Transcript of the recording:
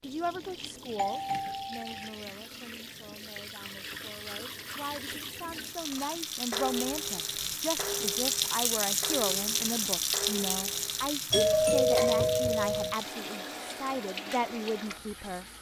Did you ever go to school? Named Marilla from Mary down the school road. Why, because it sounds so nice and romantic. Just as if I were a heroine in a book, you know. I did say that Matthew and I had absolutely decided that we wouldn't keep her.